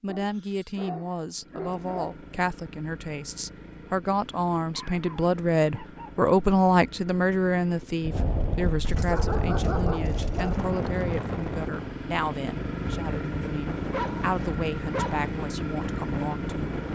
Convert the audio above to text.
Madame Guillotine was, above all, Catholic in her tastes. Her gaunt arms, painted blood red, were open alike to the murderer and the thief, the aristocrats of ancient lineage, and the proletariat from the gutter. "Now then," shouted Marie, "out of the way, hunchback, unless you want to come along too."